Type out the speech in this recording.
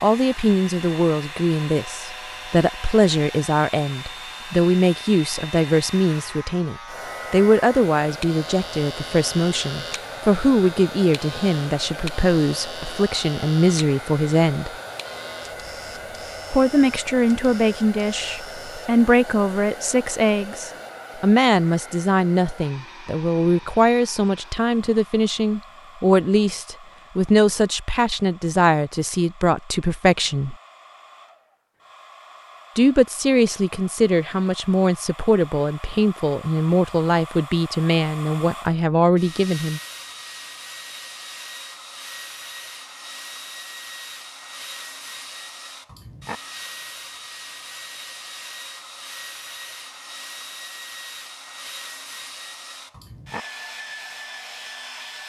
All the opinions of the world agree in this, that pleasure is our end, though we make use of diverse means to attain it. They would otherwise be rejected at the first motion, for who would give ear to him that should propose affliction and misery for his end? Pour the mixture into a baking dish, and break over it 6 eggs. A man must design nothing that will require so much time to the finishing, or at least with no such passionate desire to see it brought to perfection. Do but seriously consider how much more insupportable and painful an immortal life would be to man than what I have already given him.